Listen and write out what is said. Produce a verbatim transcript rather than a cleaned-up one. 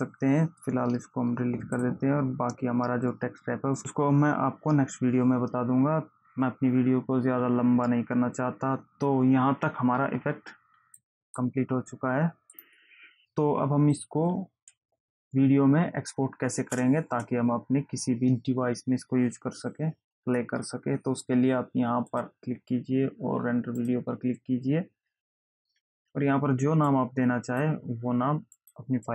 सकते हैं। फिलहाल इसको हम डिलीट कर देते हैं और बाकी हमारा जो टेक्स्ट रैप है उसको मैं आपको नेक्स्ट वीडियो में बता दूंगा। मैं अपनी वीडियो को ज़्यादा लंबा नहीं करना चाहता। तो यहाँ तक हमारा इफ़ेक्ट कंप्लीट हो चुका है। तो अब हम इसको वीडियो में एक्सपोर्ट कैसे करेंगे ताकि हम अपने किसी भी डिवाइस में इसको यूज कर सकें, प्ले कर सकें। तो उसके लिए आप यहाँ पर क्लिक कीजिए और रेंडर वीडियो पर क्लिक कीजिए और यहाँ पर जो नाम आप देना चाहें वो नाम अपनी